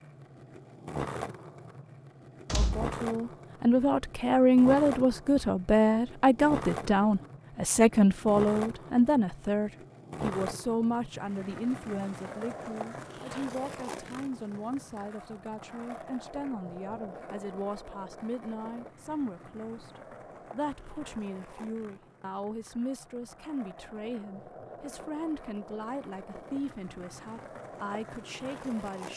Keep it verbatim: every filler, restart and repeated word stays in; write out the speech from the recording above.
bottle, and without caring whether it was good or bad, I gulped it down. A second followed, and then a third. He was so much under the influence of liquor that he walked at times on one side of the gutter and then on the other. As it was past midnight, some were closed. That put me in a fury. Now his mistress can betray him. His friend can glide like a thief into his hut. I could shake him by the